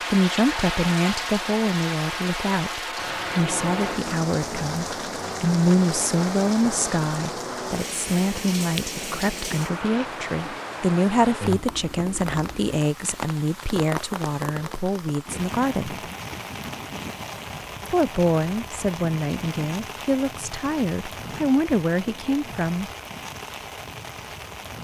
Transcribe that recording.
Then he jumped up and ran to the hole in the wall to look out, and he saw that the hour had come, and the moon was so low in the sky that its slanting light had crept under the oak tree. They knew how to feed the chickens and hunt the eggs and lead Pierre to water and pull weeds in the garden. "Poor boy," said one nightingale, "he looks tired. I wonder where he came from."